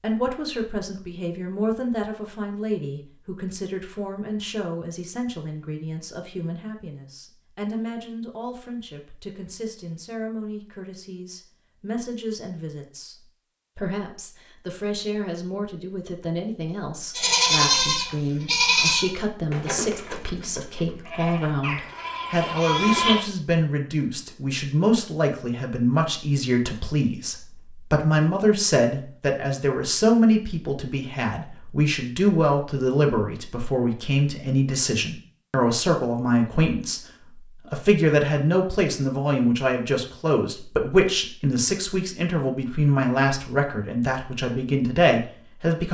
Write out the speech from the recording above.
And what was her present behaviour more than that of a fine lady who considered form and show as essential ingredients of human happiness, and imagined all friendship to consist in ceremony, courtesies, messages, and visits? "Perhaps the fresh air has more to do with it than anything else," laughed Miss Green, as she cut them the 6th piece of cake all round. "Had our resources been reduced, we should most likely have been much easier to please. But my mother said that as there were so many people to be had, we should do well to deliberate before we came to any decision. The narrow circle of my acquaintance, a figure that had no place in the volume which I have just closed, but which, in the 6 weeks' interval between my last record and that which I begin to day, has become